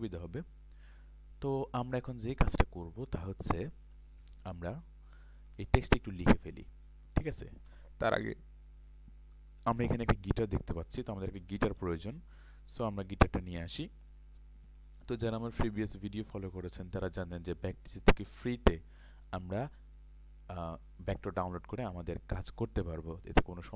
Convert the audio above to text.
সুবিধা হবে। তো আমরা এখন যে কাজটা করব তা হচ্ছে আমরা এই টেক্সট একটু লিখে ফেলি, ঠিক আছে। তার আগে আমরা এখানে একটা গিটার দেখতে পাচ্ছি, তো আমাদের একটা গিটার প্রয়োজন। সো আমরা গিটারটা নিয়ে আসি। তো যারা আমার প্রিভিয়াস ভিডিও ফলো করেছেন তারা জানেন যে ব্যাকটিচার থেকে ফ্রিতে আমরা ব্যাকটা ডাউনলোড করে আমাদের কাজ করতে পারবো, এতে কোনো